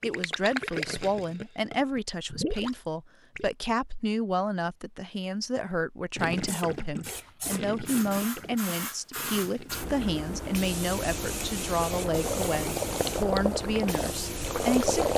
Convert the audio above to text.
It was dreadfully swollen, and every touch was painful, but Cap knew well enough that the hands that hurt were trying to help him, and though he moaned and winced, he licked the hands and made no effort to draw the leg away. Born to be a nurse, and a sick